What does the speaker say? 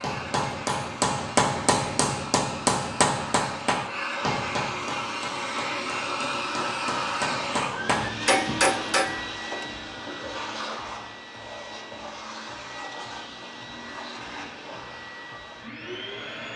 (no speech)